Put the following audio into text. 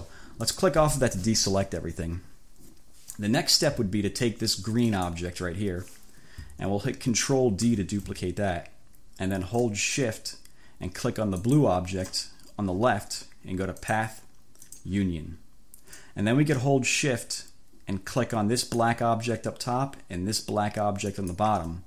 let's click off of that to deselect everything. The next step would be to take this green object right here, and we'll hit Control D to duplicate that, and then hold Shift and click on the blue object on the left and go to Path, Union. And then we could hold Shift and click on this black object up top and this black object on the bottom,